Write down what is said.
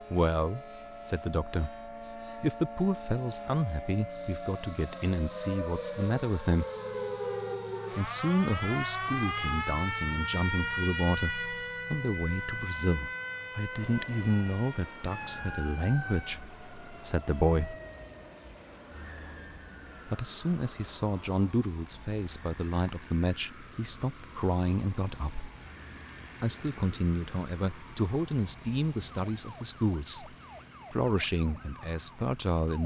"Well," said the doctor, "if the poor fellow's unhappy, we've got to get in and see what's the matter with him." And soon a whole school came dancing and jumping through the water, on their way to Brazil. "I didn't even know that ducks had a language," said the boy. But as soon as he saw John Doolittle's face by the light of the match, he stopped crying and got up. I still continued, however, to hold in esteem the studies of the schools, flourishing and as fertile in